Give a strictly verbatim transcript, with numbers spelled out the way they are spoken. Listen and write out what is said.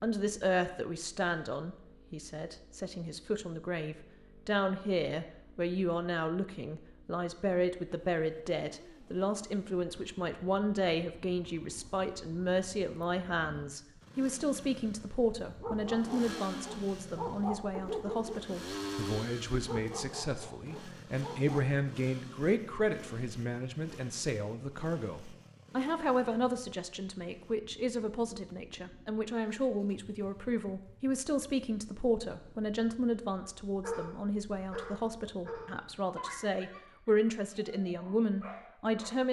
"Under this earth that we stand on," he said, setting his foot on the grave, "down here, where you are now looking, lies buried with the buried dead, the last influence which might one day have gained you respite and mercy at my hands." He was still speaking to the porter when a gentleman advanced towards them on his way out of the hospital. The voyage was made successfully, and Abraham gained great credit for his management and sale of the cargo. I have, however, another suggestion to make, which is of a positive nature, and which I am sure will meet with your approval. He was still speaking to the porter when a gentleman advanced towards them on his way out of the hospital. Perhaps rather to say, "We're interested in the young woman. I determined